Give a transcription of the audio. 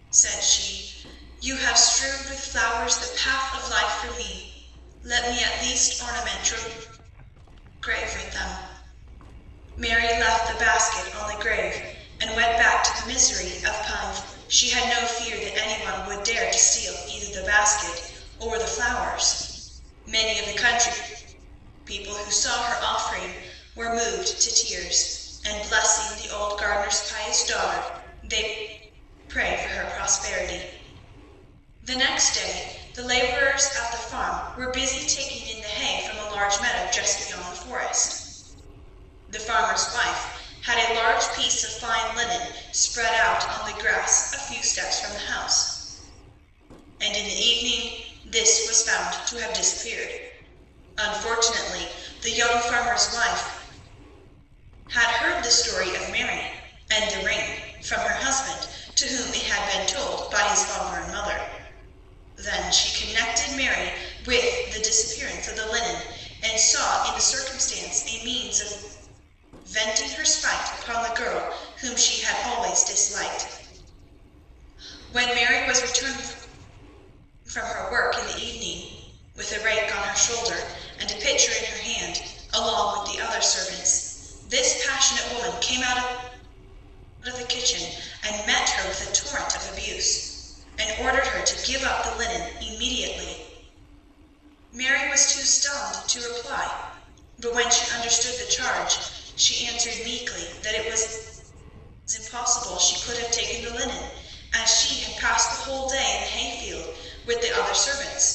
said she, "you have strewed with flowers the path of life for thee. Let me at least ornament your grave with them." Mary left the basket on the grave and went back to the misery of Punth. She had no fear that anyone would dare to steal either the basket or the flowers. Many of the country people who saw her offering were moved to tears, and blessing the old gardener's pious daughter, they prayed for her prosperity. The next day, the laborers at the farm were busy taking in the hay from a large meadow just beyond the forest. The farmer's wife had a large piece of fine linen spread out on the grass a few steps from the house, and in the evening this was found to have disappeared. Unfortunately, the young farmer's wife had heard the story of Mary and the ring from her husband, to whom it had been told by his father and mother. Then she connected Mary with the disappearance of the linen, and saw in the circumstance a means of venting her spite upon the girl whom she had always disliked. When Mary was returned from her work in the evening, with a rake on her shoulder and a pitcher in her hand, along with the other servants, this passionate woman came out of the kitchen and met her with a torrent of abuse, and ordered her to give up the linen immediately. Mary was too stunned to reply, but when she understood the charge, she answered meekly that it was impossible she could have taken the linen, as she had passed the whole day in the hayfield with the other servants.